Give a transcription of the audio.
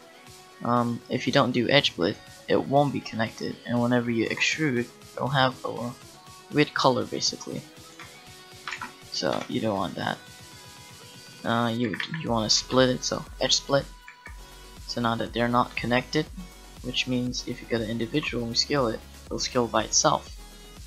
if you don't do edge blip, it won't be connected, and whenever you extrude, it'll have a weird color basically. So you don't want that. You want to split it, so edge split. So now that they're not connected, which means if you get an individual and scale it, it'll scale by itself.